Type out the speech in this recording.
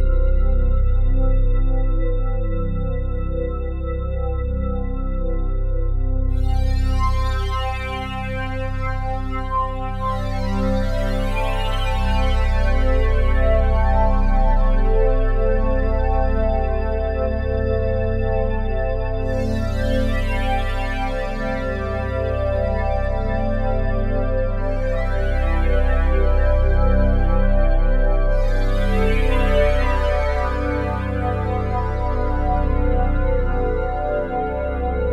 (no speech)